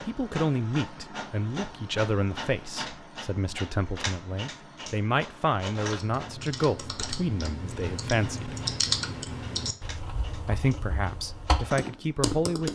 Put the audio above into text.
"People could only meet and look each other in the face," said Mr. Templeton at length. "They might find there was not such a gulf between them as they had fancied. I think perhaps, if I could keep her wholly with